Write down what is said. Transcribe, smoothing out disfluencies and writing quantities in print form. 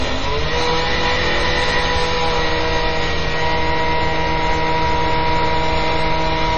(no speech)